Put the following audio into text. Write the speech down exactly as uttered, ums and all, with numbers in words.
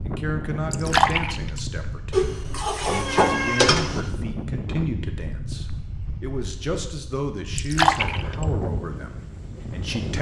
and Karen could not help dancing a step or two. Each again, her feet continued to dance. It was just as though the shoes had power over them, and she